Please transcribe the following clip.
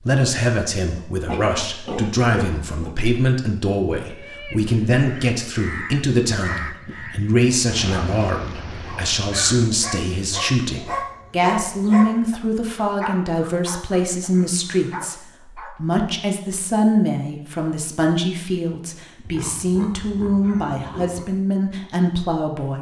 Let us have at him with a rush to drive him from the pavement and doorway. We can then get through into the town and raise such an alarm as shall soon stay his shooting. Gas looming through the fog in diverse places in the streets, much as the sun may from the spongy fields be seen to loom by husbandman and ploughboy.